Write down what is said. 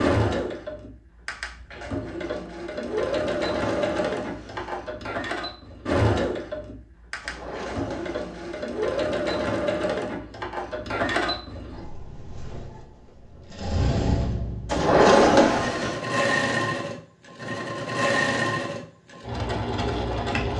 (no speech)